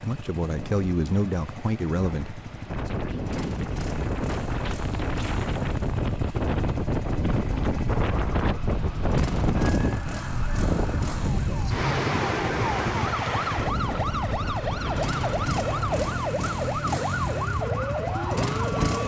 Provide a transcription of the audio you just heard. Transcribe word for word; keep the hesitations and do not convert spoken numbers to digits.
Much of what I tell you is no doubt quite irrelevant.